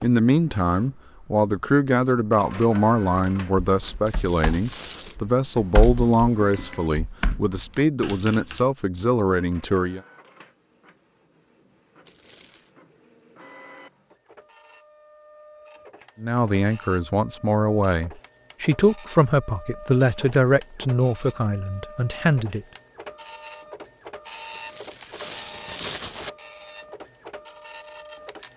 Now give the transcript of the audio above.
In the meantime, while the crew gathered about Bill Marline were thus speculating, the vessel bowled along gracefully, with a speed that was in itself exhilarating to her. Now the anchor is once more away. She took from her pocket the letter direct to Norfolk Island and handed it.